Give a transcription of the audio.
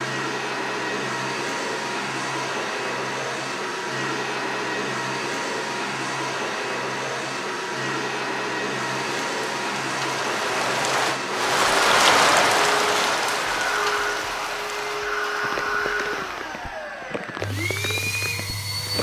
(no speech)